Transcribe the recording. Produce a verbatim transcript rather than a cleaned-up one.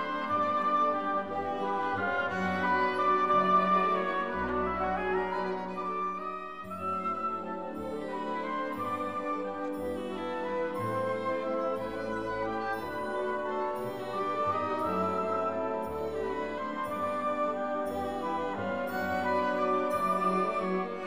(no speech)